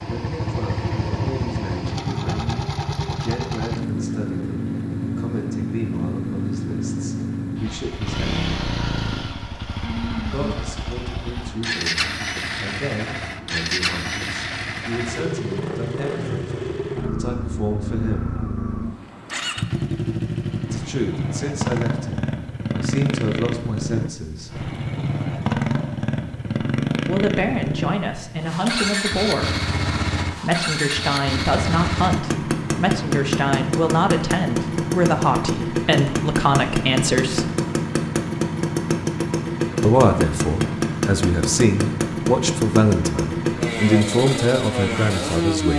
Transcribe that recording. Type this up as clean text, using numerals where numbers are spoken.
Jed read and studied them, commenting meanwhile upon his lists. He shook his head. God disappointed him too big, and then, maybe once, he would certainly have done everything that I performed for him. It's true that since I left him, I seem to have lost my senses. Will the Baron join us in a hunting of the boar? Metzengerstein does not hunt. Metzengerstein will not attend, were the haughty and laconic answers. Loire, therefore, as we have seen, watched for Valentine, and informed her of her grandfather's wish.